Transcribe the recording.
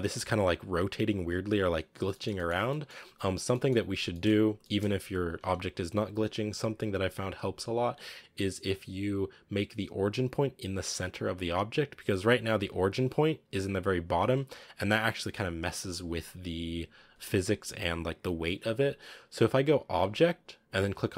this is kind of like rotating weirdly or like glitching around. Something that we should do, even if your object is not glitching, something that I found helps a lot is if you make the origin point in the center of the object, because right now the origin point is in the very bottom, and that actually kind of messes with the physics and like the weight of it. So if I go object and then click